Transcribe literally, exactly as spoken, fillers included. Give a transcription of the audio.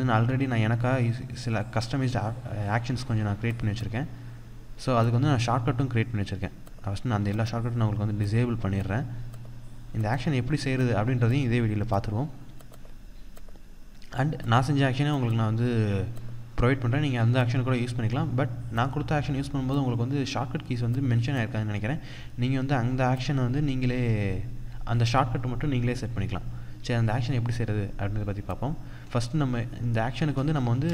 நான் ஆல்ரெடி நான் எனக்காக சில கஸ்டமைஸ்டு ஆக்ஷன்ஸ் கொஞ்சம் நான் க்ரியேட் பண்ணி வச்சுருக்கேன். ஸோ அதுக்கு வந்து நான் ஷார்ட்கட்டும் க்ரியேட் பண்ணி வச்சுருக்கேன். ஃபஸ்ட்டு நான் அந்த எல்லா ஷார்ட்கட்டும் நான் உங்களுக்கு வந்து டிசேபிள் பண்ணிடுறேன். இந்த ஆக்ஷன் எப்படி செய்கிறது அப்படின்றதையும் இதே வீடியோவில் பார்த்துருவோம். அண்ட் நான் செஞ்ச ஆக்ஷனே உங்களுக்கு நான் வந்து ப்ரொவைட் பண்ணுறேன். நீங்கள் அந்த ஆக்ஷன் கூட யூஸ் பண்ணிக்கலாம். பட் நான் கொடுத்த ஆக்ஷன் யூஸ் பண்ணும்போது உங்களுக்கு வந்து ஷார்ட்கட் கீஸ் வந்து மென்ஷன் ஆகிருக்காதுன்னு நினைக்கிறேன். நீங்கள் வந்து அந்த ஆக்ஷனை வந்து நீங்களே அந்த ஷார்ட்கட்டை மட்டும் நீங்களே செட் பண்ணிக்கலாம். சரி, அந்த ஆக்ஷன் எப்படி செய்கிறது அப்படின்றத பற்றி பார்ப்போம். ஃபஸ்ட்டு நம்ம இந்த ஆக்ஷனுக்கு வந்து நம்ம வந்து